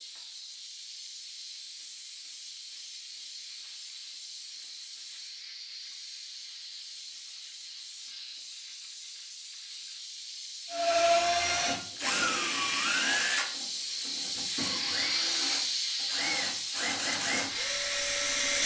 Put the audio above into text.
(no speech)